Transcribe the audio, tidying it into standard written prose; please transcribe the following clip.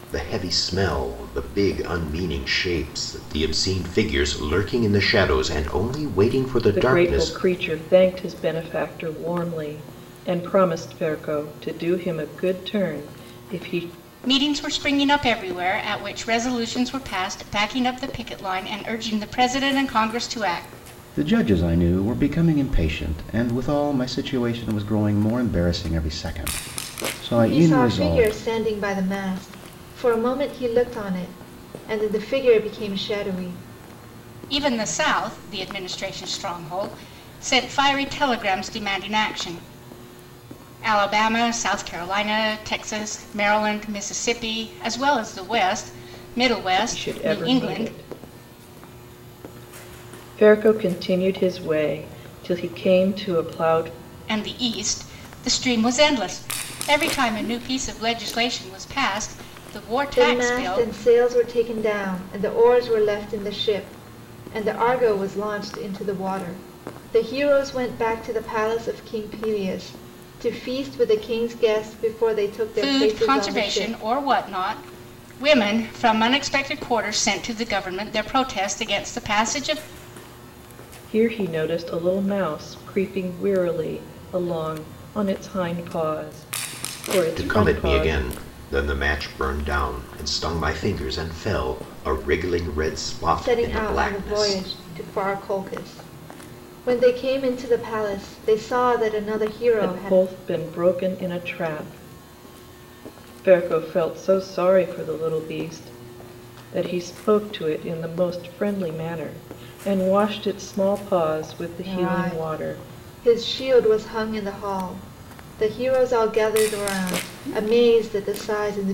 The heavy smell, the big unmeaning shapes, the obscene figures lurking in the shadows and only waiting for the darkness. The grateful creature thanked his benefactor warmly and promised Ferko to do him a good turn if he... Meetings were springing up everywhere, at which resolutions were passed backing up the picket line and urging the President and Congress to act. The judges, I knew, were becoming impatient, and withal, my situation was growing more embarrassing every second. So I even resolved... He saw a figure standing by the mast. For a moment he looked on it, and then the figure became shadowy. Even the South, the administration's stronghold, sent fiery telegrams demanding action. Alabama, South Carolina, Texas, Maryland, Mississippi, as well as the West, Middle West, New England. Ferko continued his way till he came to a plowed... And the East, the stream was endless. Every time a new piece of legislation was passed, the war tax bill... The mast and sails were taken down, and the oars were left in the ship, and the Argo was launched into the water. The heroes went back to the palace of King Peleus to feast with the king's guests before they took their places on the ship. Food, conservation, or whatnot. Women from unexpected quarters sent to the government their protest against the passage of... Here he noticed a little mouse creeping wearily along on its hind paws. To come at me again. Then the match burned down and stung my fingers and fell, a wriggling red spot in the blackness. Setting out on the voyage to far Colchis. When they came into the palace, they saw that another hero had both been broken in a trap. Ferko felt so sorry for the little beast that he spoke to it in the most friendly manner and washed its small paws with the healing water. His shield was hung in the hall. The heroes all gathered around, amazed at the size and the